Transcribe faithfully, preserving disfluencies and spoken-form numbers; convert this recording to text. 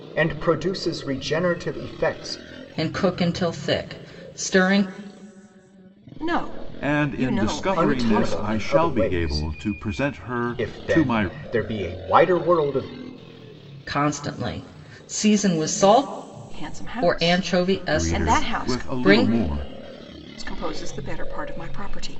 and produces regenerative effects. And cook until thick, stirring. No. And in you know, discovering this, I shall be ways. able to present her if to my... there be a wider world of... Constantly. Season with salt, handsome house, or anchovy essence. And that house, with a little bring... more. composes the better part of my property.